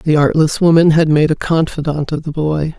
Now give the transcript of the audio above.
The artless woman had made a confidant of the boy.